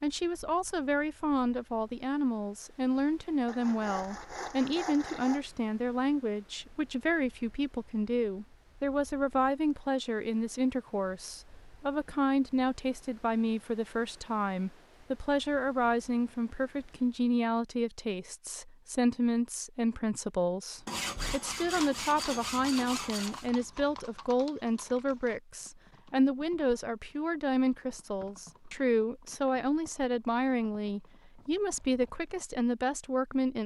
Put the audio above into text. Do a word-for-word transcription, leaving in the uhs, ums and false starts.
And she was also very fond of all the animals, and learned to know them well, and even to understand their language, which very few people can do. There was a reviving pleasure in this intercourse, of a kind now tasted by me for the first time, the pleasure arising from perfect congeniality of tastes, sentiments, and principles. It stood on the top of a high mountain, and is built of gold and silver bricks, and the windows are pure diamond crystals. True, so I only said admiringly, "You must be the quickest and the best workman in